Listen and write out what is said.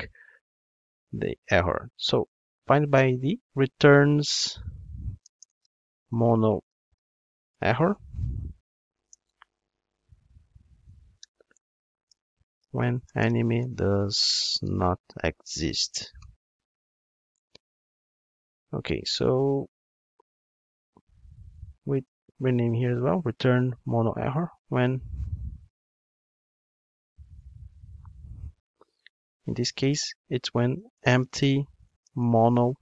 check the error. So find by ID returns mono error when enemy does not exist. Okay, so we rename here as well, return mono error when, in this case, it's when empty mono